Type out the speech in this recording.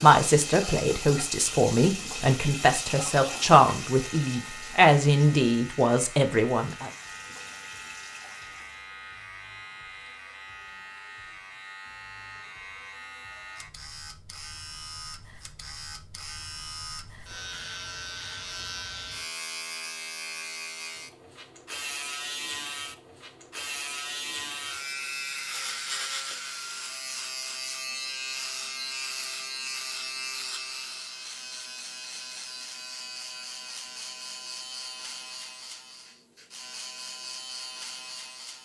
My sister played hostess for me and confessed herself charmed with Eve, as indeed was everyone else.